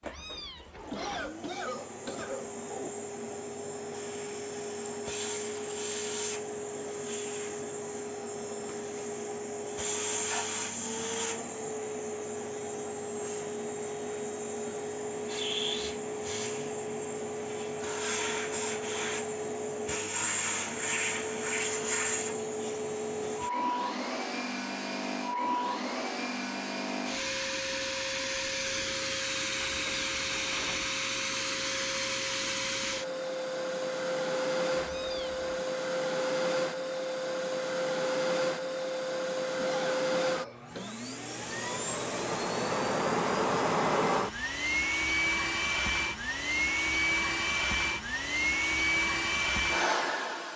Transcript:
(no speech)